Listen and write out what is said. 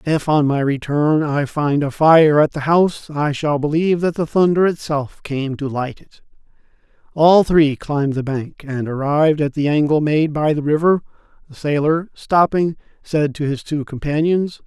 If on my return I find a fire at the house, I shall believe that the thunder itself came to light it." All three climbed the bank and arrived at the angle made by the river. The sailor, stopping, said to his two companions,